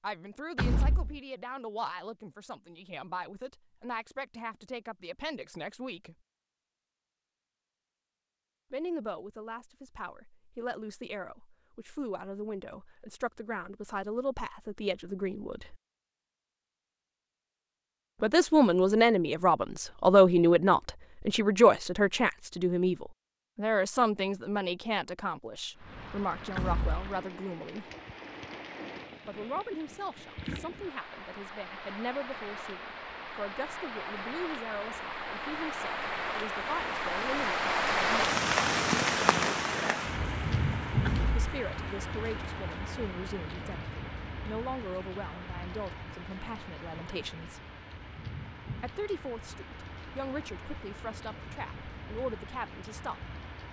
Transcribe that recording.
I've been through the encyclopedia down to Y looking for something you can't buy with it, and I expect to have to take up the appendix next week. Bending the bow with the last of his power, he let loose the arrow, which flew out of the window and struck the ground beside a little path at the edge of the greenwood. But this woman was an enemy of Robin's, although he knew it not, and she rejoiced at her chance to do him evil. "There are some things that money can't accomplish," remarked young Rockwell rather gloomily. But when Robin himself shot, something happened that his band had never before seen, for a gust of wind blew his arrow aside, and he himself was the finest bow in the The spirit of this courageous woman soon resumed its energy, no longer overwhelmed by indulgence and compassionate lamentations. At 34th Street, young Richard quickly thrust up the trap and ordered the cabin to stop.